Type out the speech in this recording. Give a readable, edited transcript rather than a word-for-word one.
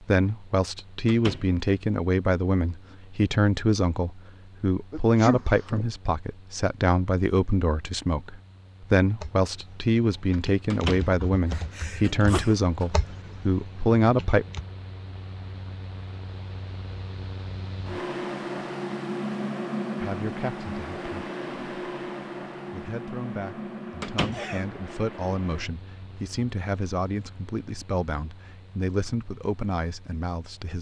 Then, whilst tea was being taken away by the women, he turned to his uncle, who, pulling out a pipe from his pocket, sat down by the open door to smoke. Then, whilst tea was being taken away by the women, he turned to his uncle, who, pulling out a pipe... Have your captain to help you. With head thrown back, and tongue, hand, and foot all in motion, he seemed to have his audience completely spellbound, and they listened with open eyes and mouths to his